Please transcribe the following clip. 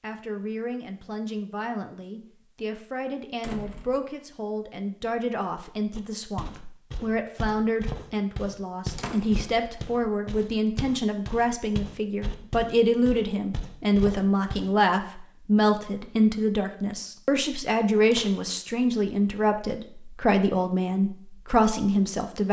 After rearing and plunging violently, the affrighted animal broke its hold and darted off into the swamp, where it floundered and was lost, and he stepped forward with the intention of grasping the figure, but it eluded him, and with a mocking laugh melted into the darkness. "Worship's adjuration was strangely interrupted," cried the old man, crossing himself devoutly.